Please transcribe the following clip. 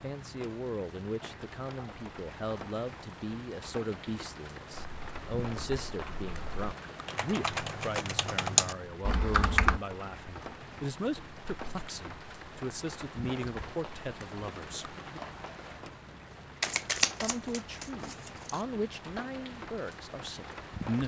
fancy a world in which the common people held love to be a sort of beastliness, owing sister to being drunk." "Really?" cried Miss Berengaria, while Durham stood by laughing. "It is most perplexing to assist at the meeting of a quartet of lovers." "Coming to a tree on which 9 birds are sitting."